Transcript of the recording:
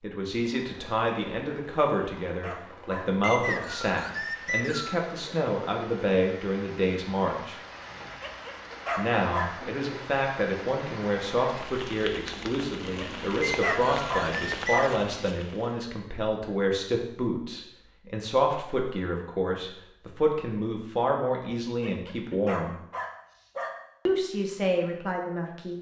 It was easy to tie the end of the cover together like the mouth of the sack, and this kept the snow out of the bag during the day's march. Now, it is a fact that if one can wear soft footgear exclusively, the risk of frostbite is far less than if one is compelled to wear stiff boots. In soft footgear, of course, the foot can move far more easily and keep warm. "Goose, you say," replied the Marquis.